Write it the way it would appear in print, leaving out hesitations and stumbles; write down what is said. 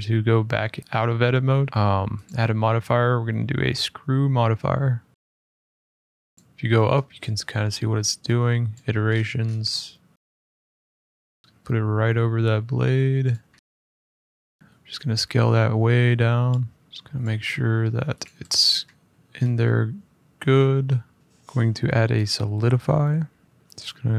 To go back out of edit mode, add a modifier. We're going to do a screw modifier. If you go up, you can kind of see what it's doing. Iterations. Put it right over that blade. I'm just going to scale that way down. Just going to make sure that it's in there good. Going to add a solidify. Just going